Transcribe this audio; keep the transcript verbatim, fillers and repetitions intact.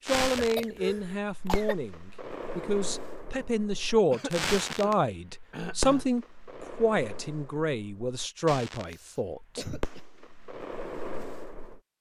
Charlemagne in half mourning because Pepin the Short had just died. Something quiet in grey with a stripe, I thought.